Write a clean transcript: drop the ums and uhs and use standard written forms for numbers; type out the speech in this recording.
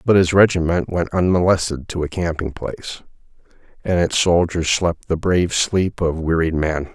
but his regiment went unmolested to a camping place, and its soldiers slept the brave sleep of wearied men.